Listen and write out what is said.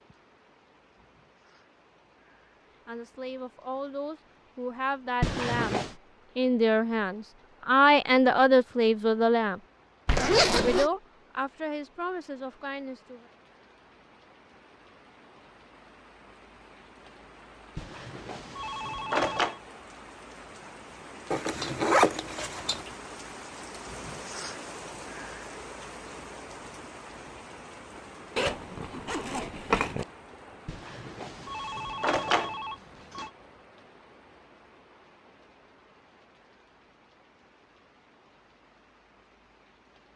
and a slave of all those who have that lamp in their hands. I and the other slaves of the lamp. The widow, after his promises of kindness to her,